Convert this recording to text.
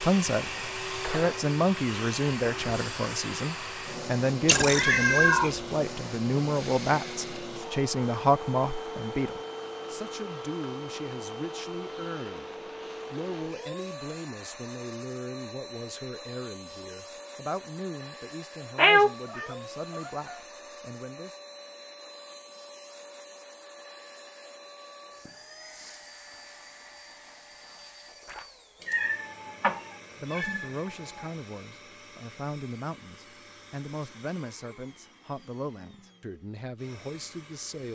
Hunza, parrots and monkeys resume their chatter for a season, and then give way to the noiseless flight of innumerable bats, chasing the hawk moth and beetle. Such a doom she has richly earned, nor will any blame us when they learn what was her errand here. About noon, the eastern horizon would become suddenly black, and when this... The most ferocious carnivores are found in the mountains, and the most venomous serpents haunt the lowlands. And having hoisted the sail